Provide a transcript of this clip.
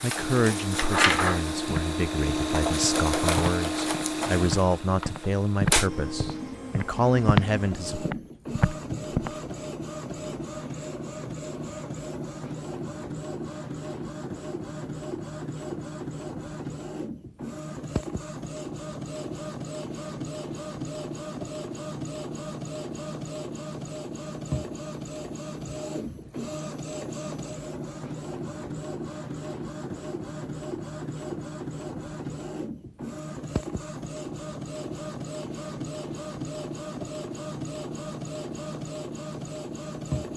My courage and perseverance were invigorated by these scoffing words. I resolved not to fail in my purpose, and calling on heaven to support.